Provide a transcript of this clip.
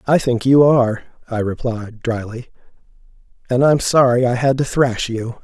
"I think you are," I replied dryly. "And I'm sorry I had to thrash you."